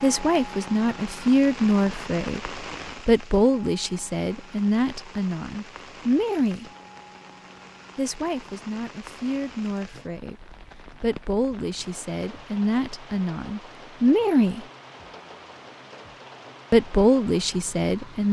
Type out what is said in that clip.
His wife was not afeard nor afraid, but boldly she said, and that anon, Mary! His wife was not afeard nor afraid, but boldly she said, and that anon, Mary! But boldly she said, and